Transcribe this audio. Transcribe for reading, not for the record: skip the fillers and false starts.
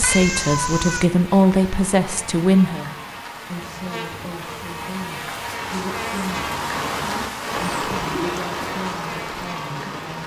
Satyrs would have given all they possessed to win her.